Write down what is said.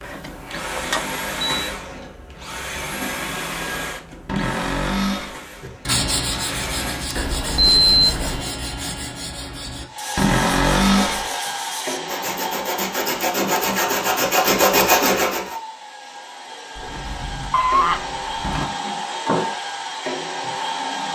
(no speech)